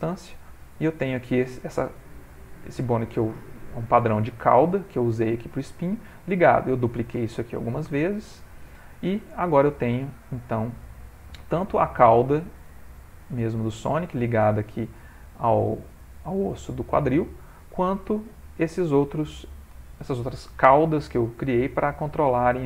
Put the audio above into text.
instância, e eu tenho aqui esse bond que um padrão de cauda, que eu usei aqui para o espinho, ligado. Eu dupliquei isso aqui algumas vezes, e agora eu tenho, então, tanto a cauda mesmo do Sonic, ligada aqui ao osso do quadril, quanto essas outras caudas que eu criei para controlarem